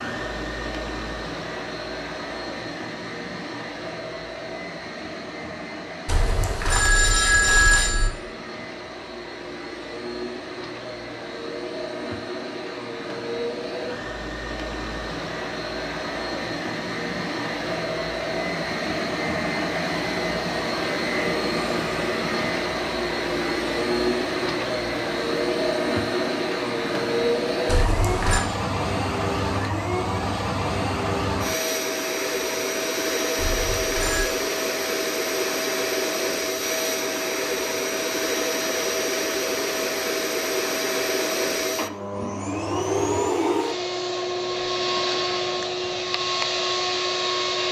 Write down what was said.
(no speech)